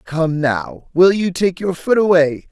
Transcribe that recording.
Come now, will you take your foot away?